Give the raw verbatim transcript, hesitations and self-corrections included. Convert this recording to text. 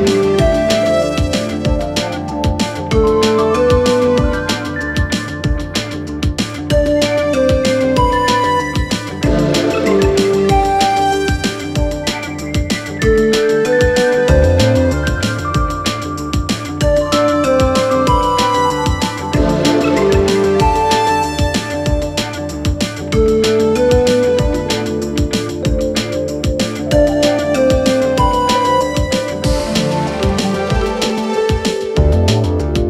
(no speech)